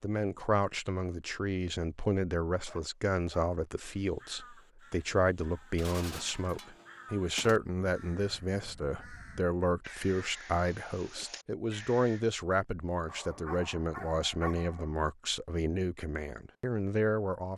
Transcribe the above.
The men crouched among the trees and pointed their restless guns out at the fields. They tried to look beyond the smoke. He was certain that in this vista there lurked fierce-eyed hosts. It was during this rapid march that the regiment lost many of the marks of a new command. Here and there were